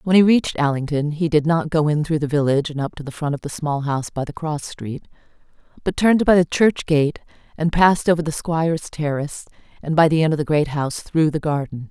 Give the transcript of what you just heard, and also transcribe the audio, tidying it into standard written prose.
When he reached Allington, he did not go in through the village and up to the front of the small house by the cross street, but turned by the church gate and passed over the squire's terrace and by the end of the great house through the garden.